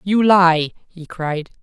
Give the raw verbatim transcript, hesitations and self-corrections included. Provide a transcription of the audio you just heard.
"You lie!" he cried.